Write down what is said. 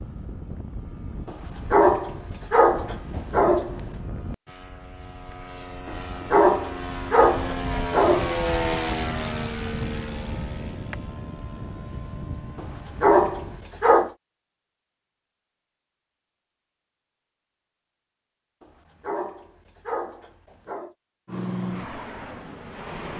(no speech)